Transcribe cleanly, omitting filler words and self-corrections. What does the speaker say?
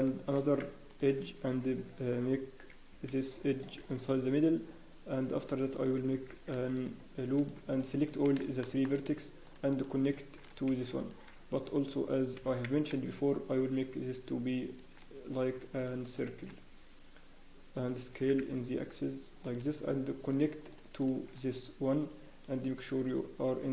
and another edge and make this edge inside the middle, and after that I will make a loop and select all the 3 vertices and connect to this one. But also, as I have mentioned before, I will make this to be like a circle and scale in the axis like this and connect to this one, and make sure you are in